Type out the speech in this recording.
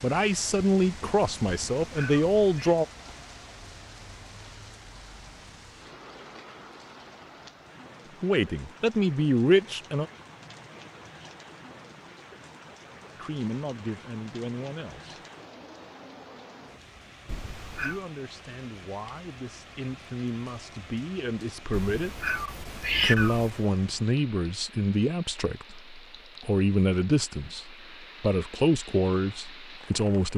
But I suddenly crossed myself, and they all dropped. Waiting. Let me be rich and cream and not give any to anyone else. Do you understand why this infamy must be and is permitted? Can love one's neighbors in the abstract, or even at a distance, but at close quarters, it's almost